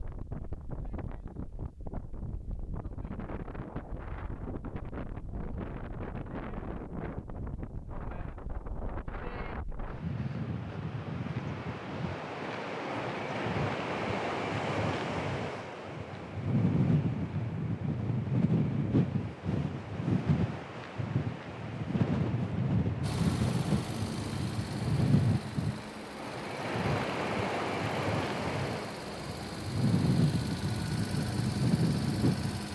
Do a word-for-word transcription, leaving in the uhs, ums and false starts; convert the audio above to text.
(no speech)